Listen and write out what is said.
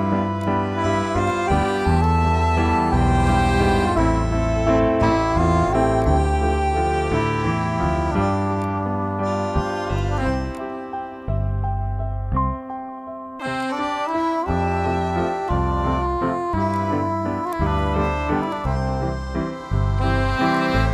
(no speech)